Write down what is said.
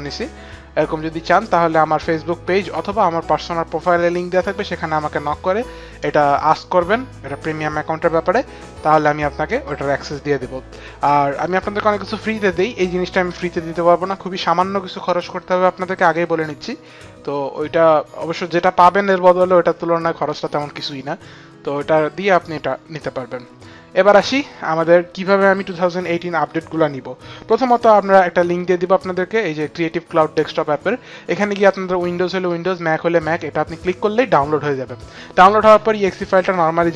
নিছি। এরকম যদি চান তাহলে আমার ফেসবুক পেজ অথবা আমার পার্সোনাল প্রোফাইলে লিঙ্ক দেওয়া থাকবে, সেখানে আমাকে নক করে এটা আস্ক করবেন, এটা প্রিমিয়াম অ্যাকাউন্টের ব্যাপারে, তাহলে আমি আপনাকে ওটার অ্যাক্সেস দিয়ে দেবো। আর আমি আপনাদেরকে অনেক কিছু ফ্রিতে দিই, এই জিনিসটা আমি ফ্রিতে দিতে পারবো না, খুবই সামান্য কিছু খরচ করতে হবে আপনাদেরকে, আগেই বলে নিচ্ছি। তো ওইটা অবশ্য যেটা পাবেন এর বদলে ওটার তুলনায় খরচটা তেমন কিছুই না, তো ওটা দিয়ে আপনি এটা নিতে পারবেন। এবার আসি আমাদের কিভাবে আমি 2018 আপডেটগুলো নিব। প্রথমত আমরা একটা লিঙ্ক দিয়ে দিব আপনাদেরকে, এই যে ক্রিয়েটিভ ক্লাউড ডেস্কটপ অ্যাপের, এখানে গিয়ে আপনাদের উইন্ডোজ হলে উইন্ডোজ, ম্যাক হলে ম্যাক, এটা আপনি ক্লিক করলেই ডাউনলোড হয়ে যাবে। ডাউনলোড হওয়ার পর EXE ফাইলটা নর্মালি